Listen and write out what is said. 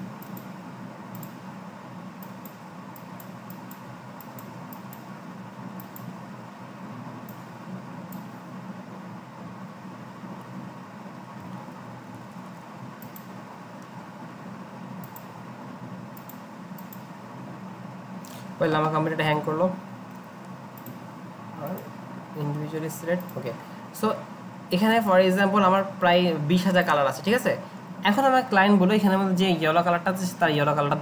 well আমার কম্পিউটারটা hang করলো ইন্ডিভিজুয়ালি সিলেক্ট ওকে সো এখানে ফর এক্সাম্পল আমার প্রায় 20000 কালার আছে ঠিক আছে এখন আমার ক্লায়েন্ট বলে এখানে আমাদের যে ইয়েলো কালারটা আছে তার ইয়েলো কালারটা